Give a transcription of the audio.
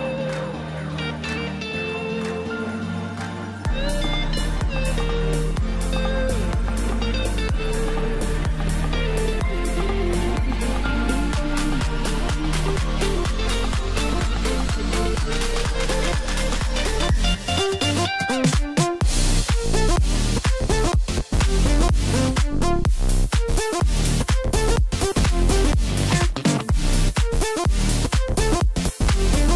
(no speech)